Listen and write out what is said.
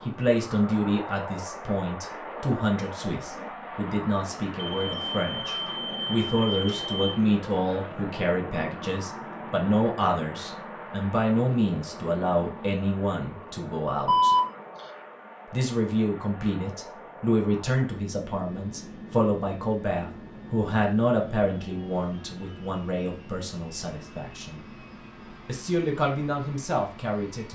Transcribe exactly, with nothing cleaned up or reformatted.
He placed on duty at this point two hundred Swiss, who did not speak a word of French, with orders to admit all who carried packages, but no others, and by no means to allow anyone to go out. This review completed, Louis returned to his apartments, followed by Colbert, who had not apparently warmed with one ray of personal satisfaction. Monsieur le Cardinal himself carried